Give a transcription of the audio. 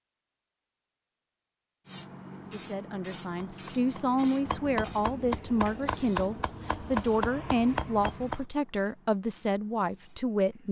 He said, undersigned, do solemnly swear all this to Margaret Kendall, the daughter and lawful protector of the said wife, to wit,